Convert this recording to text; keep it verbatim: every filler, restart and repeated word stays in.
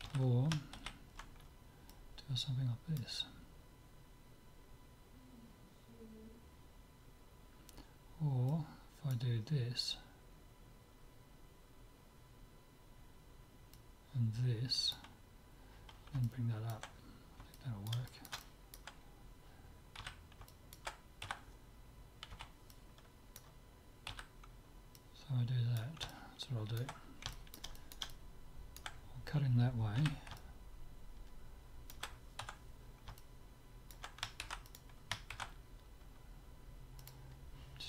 or do something like this, or if I do this and this and bring that up, I think that'll work. So I do that, that's what I'll do. I'll cut in that way.